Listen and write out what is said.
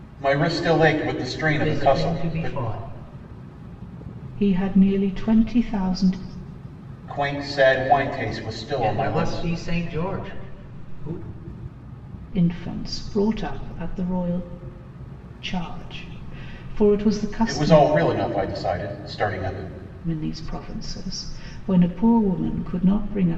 My wrist still ached with the strain of the tussle. He had nearly 20,000. Quaint, sad wine taste was still on my lips. Must be St. George. Infants brought up at the royal charge, for it was the custom. It was all real enough, I decided, starting up in these provinces, when a poor woman could not bring up